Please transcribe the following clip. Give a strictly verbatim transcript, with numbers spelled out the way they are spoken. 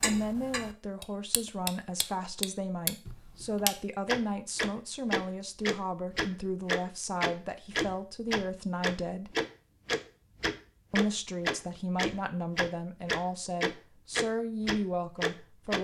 and then they let their horses run as fast as they might, so that the other knight smote Sir Melias through hauberk and through the left side, that he fell to the earth nigh dead in the streets, that he might not number them, and all said, Sir, ye be welcome,